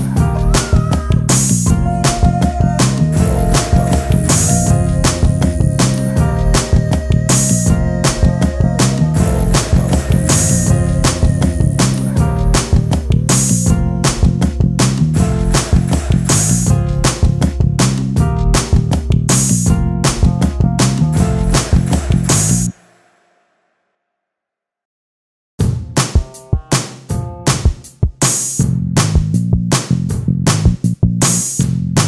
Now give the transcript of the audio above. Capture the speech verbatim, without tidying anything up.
(no speech)